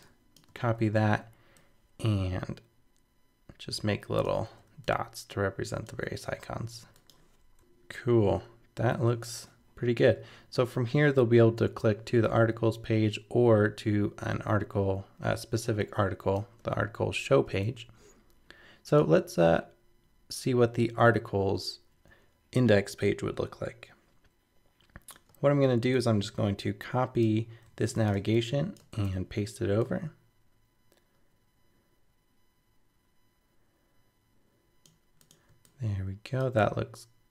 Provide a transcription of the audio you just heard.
copy that and just make little dots to represent the various icons. Cool, that looks pretty good. So from here, they'll be able to click to the articles page or to an article, a specific article, the article show page. So let's see what the articles index page would look like. What I'm going to do is I'm just going to copy this navigation and paste it over. There we go. That looks